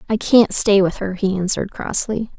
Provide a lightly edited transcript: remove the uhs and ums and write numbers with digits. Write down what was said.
"I can't stay with her," he answered crossly.